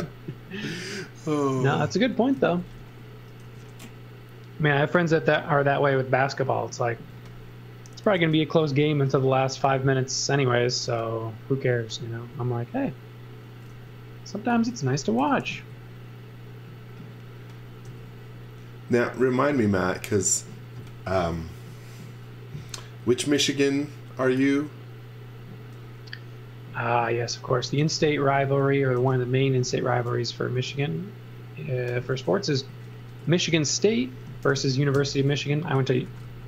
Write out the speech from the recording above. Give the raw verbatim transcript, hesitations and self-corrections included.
Oh. No, that's a good point, though. I mean, I have friends that, that are that way with basketball. It's like, it's probably going to be a close game until the last five minutes anyways, so who cares, you know? I'm like, hey, sometimes it's nice to watch. Now, remind me, Matt, because um, which Michigan are you? Ah, yes, of course. The in-state rivalry, or one of the main in-state rivalries for Michigan uh, for sports, is Michigan State versus University of Michigan. I went to